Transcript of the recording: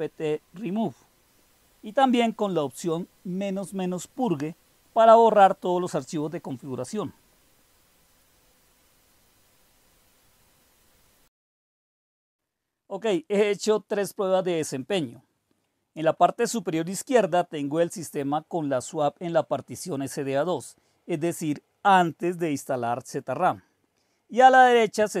apt remove. Y también con la opción -- purge para borrar todos los archivos de configuración. Ok, he hecho 3 pruebas de desempeño. En la parte superior izquierda tengo el sistema con la swap en la partición SDA2, es decir, antes de instalar ZRAM. Y a la derecha se